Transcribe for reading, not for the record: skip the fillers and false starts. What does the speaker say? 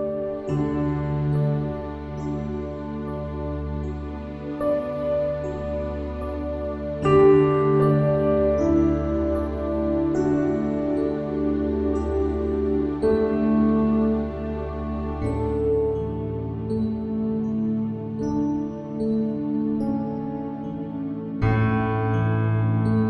(no speech)